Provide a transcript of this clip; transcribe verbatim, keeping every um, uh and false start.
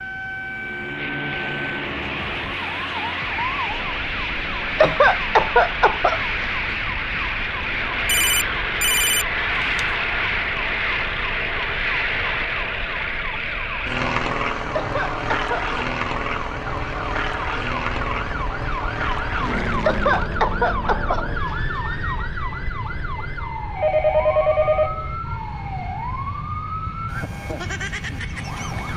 (no speech)